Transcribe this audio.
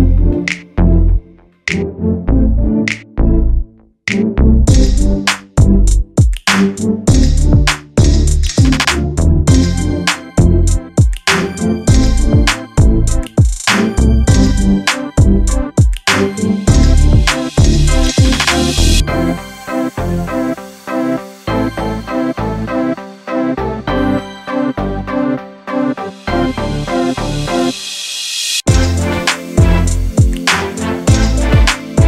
(no speech)